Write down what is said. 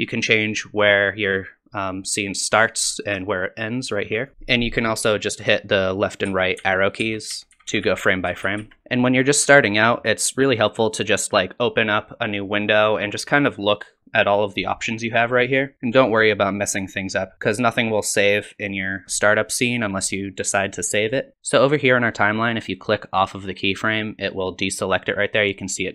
You can change where your scene starts and where it ends right here. And you can also just hit the left and right arrow keys to go frame by frame. And when you're just starting out, it's really helpful to just like open up a new window and just kind of look at all of the options you have right here. And don't worry about messing things up, because nothing will save in your startup scene unless you decide to save it. So over here in our timeline, if you click off of the keyframe, it will deselect it right there. You can see it